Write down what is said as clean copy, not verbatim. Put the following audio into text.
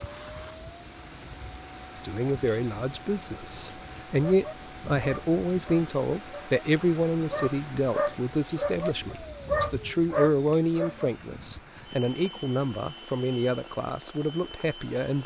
doing a very large business, and yet I had always been told that everyone in the city dealt with this establishment. The true Erewhonian frankness, and an equal number from any other class would have looked happier and